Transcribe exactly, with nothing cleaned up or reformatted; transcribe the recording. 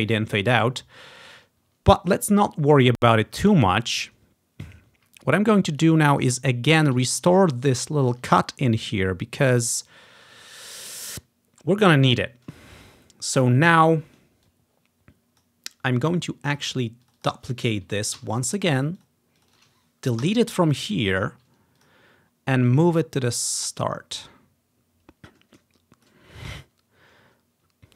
fade in, fade out. But let's not worry about it too much. What I'm going to do now is again restore this little cut in here because we're gonna need it. So now I'm going to actually duplicate this once again, delete it from here, and move it to the start.